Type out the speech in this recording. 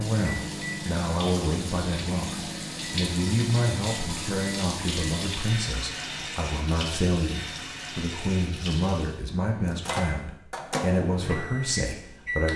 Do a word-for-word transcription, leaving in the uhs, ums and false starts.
Well, now I will wait by that rock, and if you need my help in carrying off your beloved princess, I will not fail you, for the queen, her mother, is my best friend, and it was for her sake